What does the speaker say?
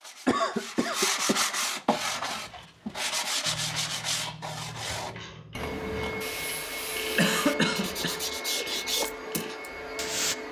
(no speech)